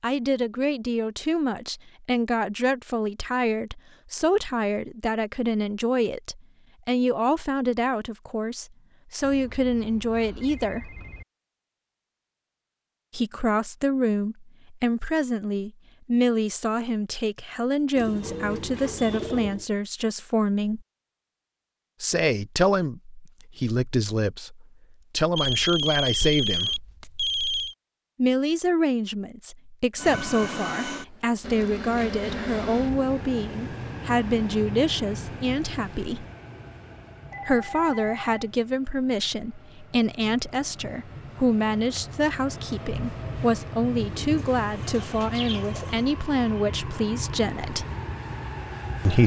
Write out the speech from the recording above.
I did a great deal too much and got dreadfully tired, so tired that I couldn't enjoy it. And you all found it out, of course, so you couldn't enjoy it either." He crossed the room, and presently Milly saw him take Helen Jones out to the set of Lancers just forming. "Say, tell him," he licked his lips, "tell him I'm sure glad I saved him." Milly's arrangements, except so far as they regarded her own well-being, had been judicious and happy. Her father had given permission, and Aunt Esther, who managed the housekeeping, was only too glad to fall in with any plan which pleased Janet. He